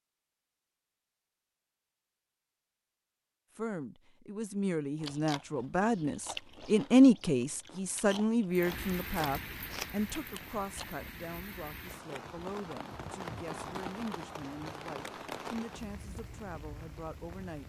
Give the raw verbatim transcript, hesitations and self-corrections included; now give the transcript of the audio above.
Affirmed it was merely his natural badness. In any case, he suddenly veered from the path and took a crosscut down the rocky slope below them. Two guests were an Englishman and his wife, whom the chances of travel had brought overnight